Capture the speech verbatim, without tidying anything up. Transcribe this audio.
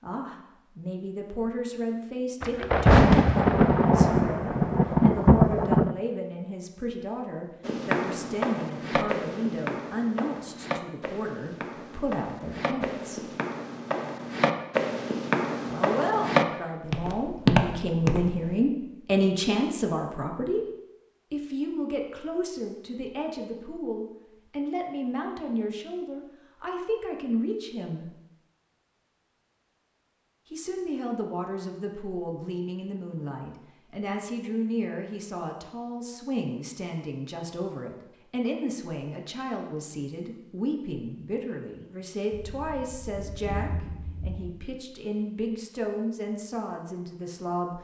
Ah, maybe the porter's red face did turn purple as he read, and the Lord of Dunlaven and his pretty daughter, that were standing at the parlour window unknownst to the porter, put out their heads. "Well, well," cried them all, when they came within hearing, "any chance of our property?" "If you will get closer to the edge of the pool, and let me mount on your shoulder, I think I can reach him." He soon beheld the waters of the pool gleaming in the moonlight, and as he drew near he saw a tall swing standing just over it, and in the swing a child was seated, weeping bitterly. "Never say't twice," says Jack, and he pitched in big stones and sods into the slob.